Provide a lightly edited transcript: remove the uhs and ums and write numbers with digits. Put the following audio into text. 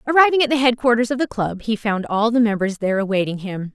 Arriving at the headquarters of the club, he found all the members there awaiting him.